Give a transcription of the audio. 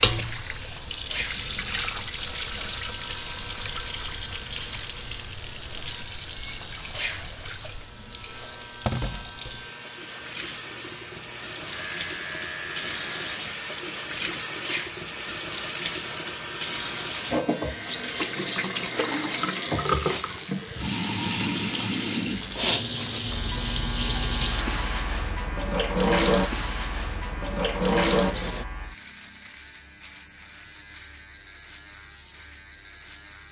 (no speech)